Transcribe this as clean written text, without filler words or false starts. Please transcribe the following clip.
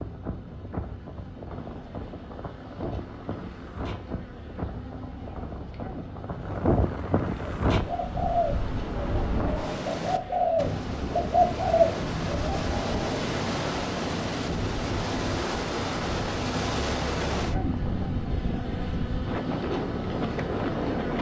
(no speech)